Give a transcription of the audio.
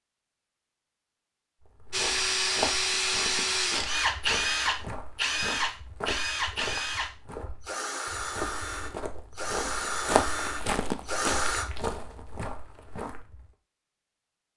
(no speech)